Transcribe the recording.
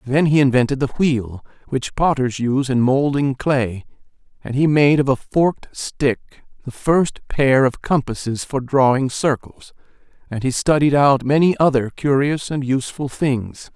Then he invented the wheel, which potters use in molding clay, and he made of a forked stick the first pair of compasses for drawing circles, and he studied out many other curious and useful things.